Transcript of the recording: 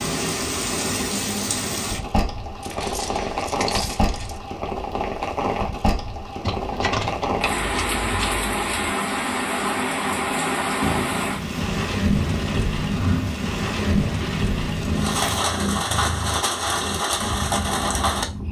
(no speech)